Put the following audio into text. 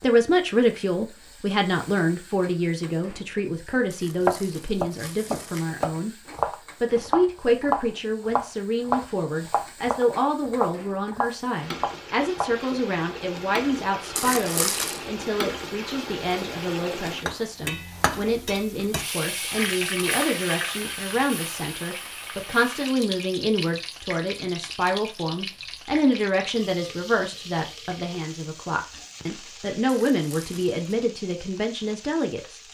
There was much ridicule. We had not learned 40 years ago to treat with courtesy those whose opinions are different from our own. But the sweet Quaker preacher went serenely forward, as though all the world were on her side. As it circles around, it widens out spirally until it reaches the edge of the low-pressure system, when it bends in its course and moves in the other direction around the center, but constantly moving inward toward it in a spiral form and in a direction that is reversed to that of the hands of a clock. But no women were to be admitted to the convention as delegates.